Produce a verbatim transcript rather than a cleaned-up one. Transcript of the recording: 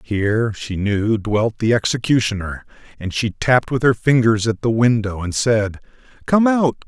Here, she knew, dwelt the executioner, and she tapped with her fingers at the window and said, "Come out,